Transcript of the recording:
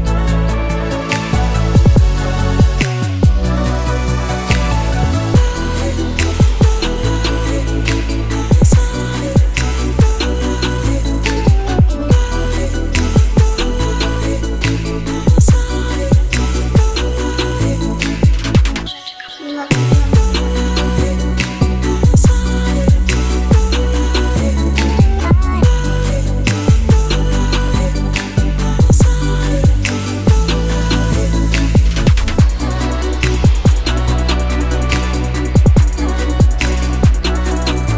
(no speech)